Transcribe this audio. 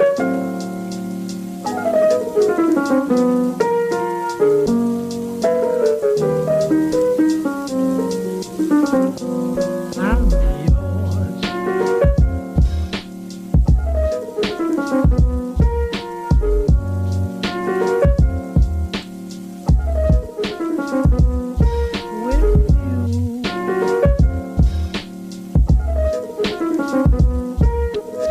(no speech)